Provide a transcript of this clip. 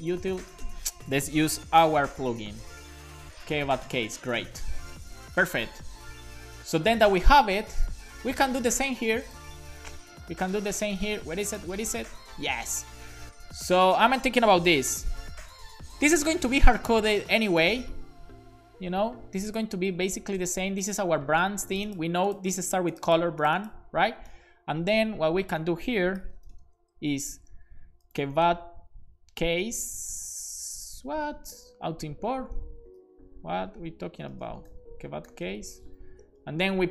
util. Let's use our plugin. KVAD case, great. Perfect. So then that we have it, we can do the same here. We can do the same here. Where is it? Where is it? Yes. So I'm thinking about this. This is going to be hard-coded anyway. You know, this is going to be basically the same. This is our brands thing. We know this starts with color brand, right? And then what we can do here is KVAD case. What? Auto import. What are we talking about? KVAD case. And then we